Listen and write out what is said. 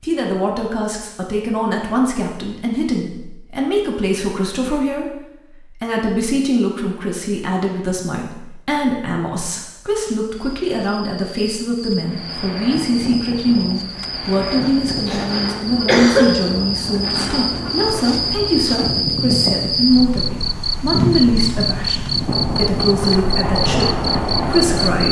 See that the water casks are taken on at once, Captain, and hidden. And make a place for Christopher here. And at a beseeching look from Chris, he added with a smile, and Amos. Chris looked quickly around at the faces of the men, for these he secretly knew were to be his companions in the long journey soon to start. "No, sir. Thank you, sir," Chris said and moved away, not in the least abashed. "Get a closer look at that ship," Chris cried,